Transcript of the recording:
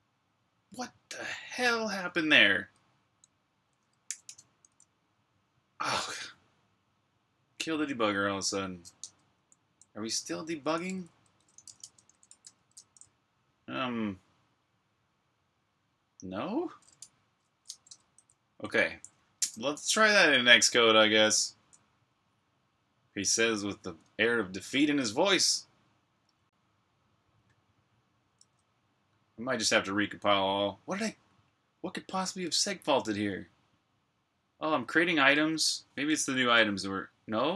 What the hell happened there? Oh. Kill the debugger all of a sudden. Are we still debugging? No? Okay. Let's try that in Xcode, I guess. He says with the air of defeat in his voice. I might just have to recompile all. What could possibly have segfaulted here? Oh, I'm creating items. Maybe it's the new items that were... No?